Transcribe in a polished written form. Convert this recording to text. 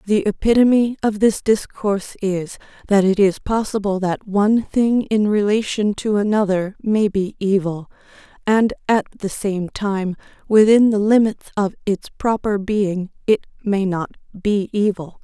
The epitome of this discourse is that it is possible that one thing in relation to another may be evil, and at the same time, within the limits of its proper being, it may not be evil.